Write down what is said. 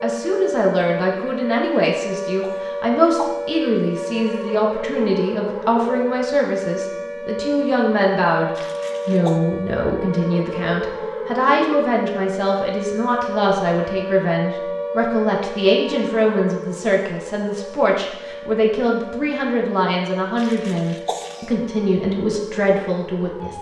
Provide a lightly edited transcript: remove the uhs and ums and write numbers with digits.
As soon as I learned I could in any way assist you, I most eagerly seized the opportunity of offering my services. The two young men bowed. No, continued the Count. Had I to avenge myself, it is not thus I would take revenge. Recollect the ancient Romans of the circus and the sport, where they killed 300 lions and 100 men, he continued, and it was dreadful to witness.